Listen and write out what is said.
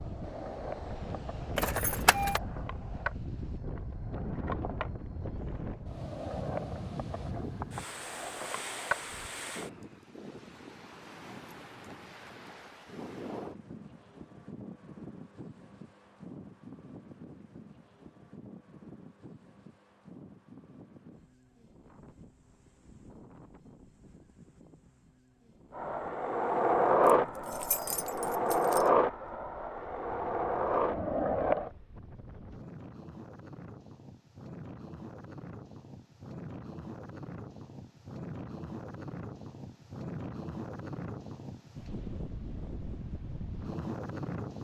(no speech)